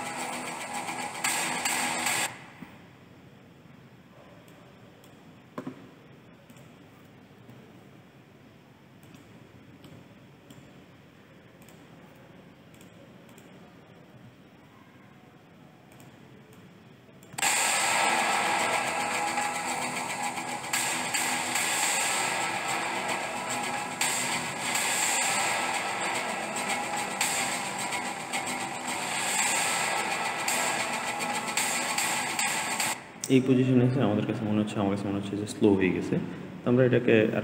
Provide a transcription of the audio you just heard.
এই পজিশনে এসে আমাদের কাছে মনে হচ্ছে যে স্লো হয়ে গেছে। আমরা এটাকে